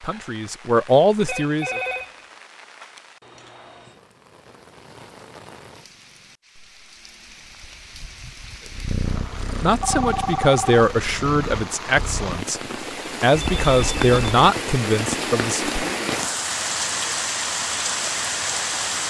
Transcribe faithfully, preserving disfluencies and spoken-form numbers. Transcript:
countries where all the theories of not so much because they are assured of its excellence, as because they are not convinced of the